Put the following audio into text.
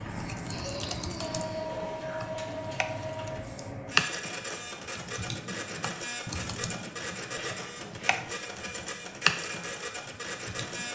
(no speech)